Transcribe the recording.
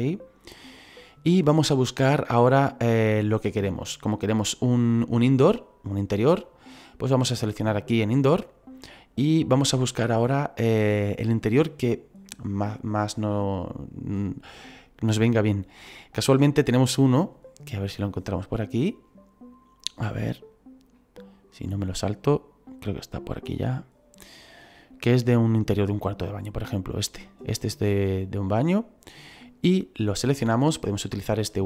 Y vamos a buscar ahora lo que queremos. Como queremos un indoor, un interior, pues vamos a seleccionar aquí en indoor y vamos a buscar ahora el interior que más nos venga bien. Casualmente tenemos uno, que a ver si lo encontramos por aquí. A ver, si no me lo salto, creo que está por aquí ya. Que es de un interior de un cuarto de baño, por ejemplo, este es de un baño. Y lo seleccionamos, podemos utilizar este